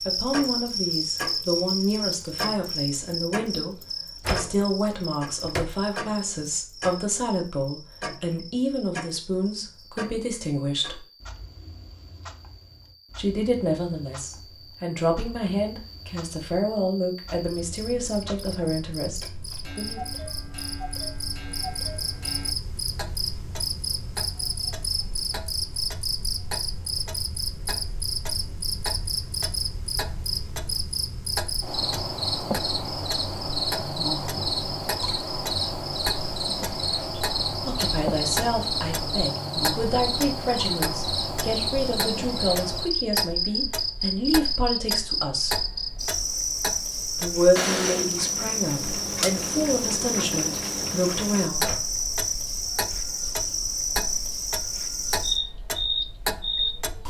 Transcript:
Upon one of these, the one nearest the fireplace and the window, are still wet marks of the 5 glasses, of the salad bowl, and even of the spoons could be distinguished. She did it nevertheless, and dropping my hand, cast a farewell look at the mysterious object of her interest. Occupy thyself, I beg, with thy Greek regiments. Get rid of the Jew girl as quickly as may be, and leave politics to us. The working lady sprang up, and full of astonishment, looked around.